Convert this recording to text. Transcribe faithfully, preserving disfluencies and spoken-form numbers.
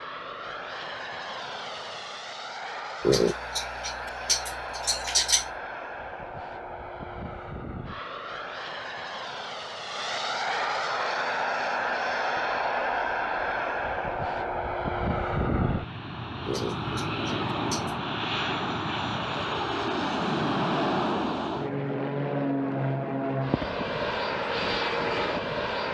(no speech)